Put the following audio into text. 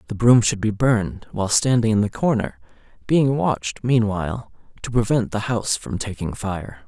The broom should be burned while standing in the corner, being watched, meanwhile, to prevent the house from taking fire.